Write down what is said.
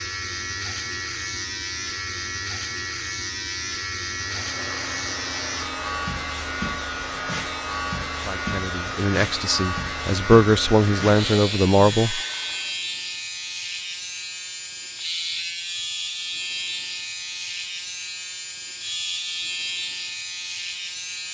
cried Kennedy, in an ecstasy, as Berger swung his lantern over the marble.